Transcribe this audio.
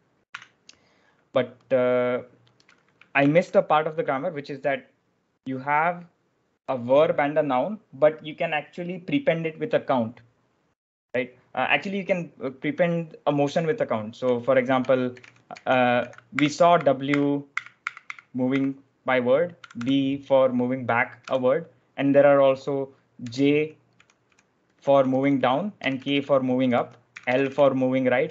But I missed a part of the grammar, which is that you have a verb and a noun, but you can actually prepend it with a count, right? Actually, you can prepend a motion with a count. So for example, we saw W moving by word, B for moving back a word, and there are also J for moving down and K for moving up, L for moving right,